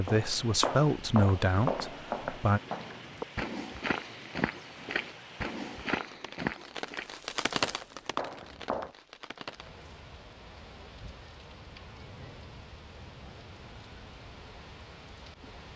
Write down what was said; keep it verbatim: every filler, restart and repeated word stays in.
This was felt, no doubt, by